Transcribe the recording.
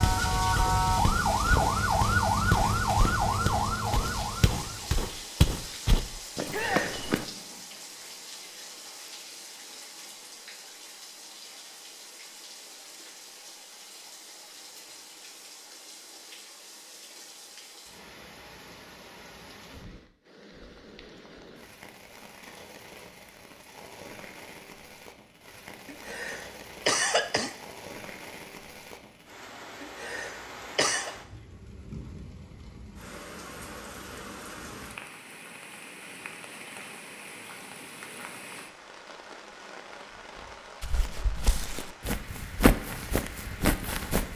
(no speech)